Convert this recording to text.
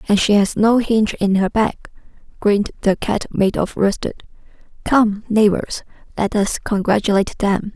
and she has no hinge in her back," grinned the cat made of worsted. "Come, neighbors, let us congratulate them."